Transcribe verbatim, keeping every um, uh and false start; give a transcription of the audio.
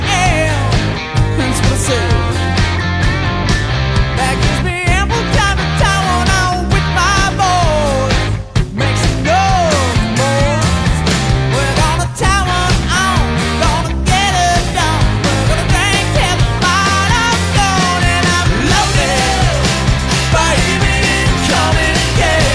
(no speech)